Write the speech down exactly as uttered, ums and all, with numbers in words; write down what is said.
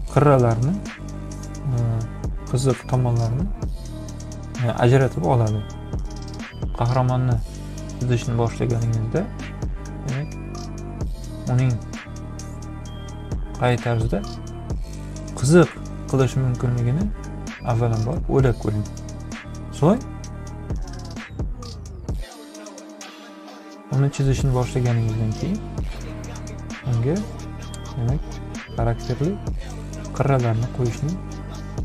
qirralarni, qiziq tomonlarini ajratib oladi. Qahramonni chizishni boshlaganingizda, demak, uning qay tarzda qiziq qilish mumkinligini avvalambor o'ylab ko'ring. So'ng uni chizishni boshlaganingizdan keyin unga, demak, xarakterli qirralarni qo'yishni